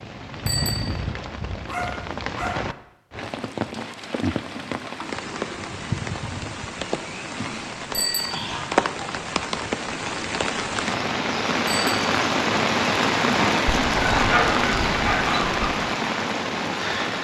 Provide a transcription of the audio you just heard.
(no speech)